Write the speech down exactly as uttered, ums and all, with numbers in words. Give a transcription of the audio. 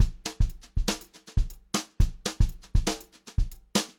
(no speech)